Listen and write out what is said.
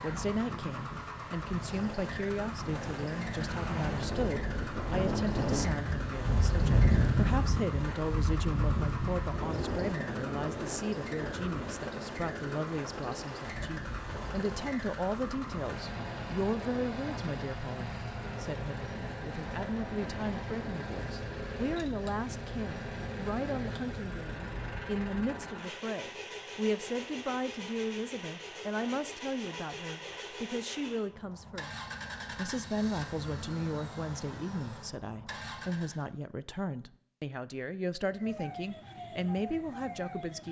Wednesday night came, and consumed by curiosity to learn just how the matter stood, I attempted to sound Henry on the subject. Perhaps hid in the dull residuum of my poor but honest grandmother lies the seed of rare genius that will sprout the loveliest blossoms of achievement. "And attend to all the details. Your very words, my dear Polly," said Henrietta, with an admirably timed break in her voice. "We are in the last camp, right on the hunting ground, in the midst of the fray. We have said good bye to dear Elizabeth, and I must tell you about her, because she really comes first." "Mrs. Van Raffles went to New York Wednesday evening," said I, "and has not yet returned. Anyhow, dear, you have started me thinking, and maybe we'll have Jockobinski